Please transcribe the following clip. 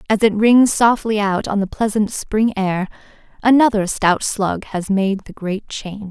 As it rings softly out on the pleasant spring air, another stout slug has made the great change.